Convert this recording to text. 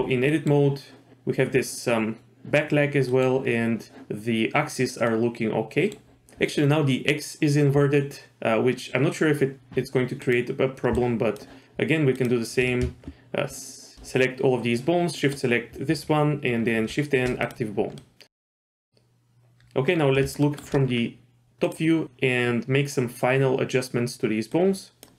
In edit mode, we have this back leg as well, and the axes are looking okay. Actually, now the X is inverted, which I'm not sure if it's going to create a problem, but again, we can do the same. Select all of these bones, shift select this one, and then shift N, active bone. Okay, now let's look from the top view and make some final adjustments to these bones.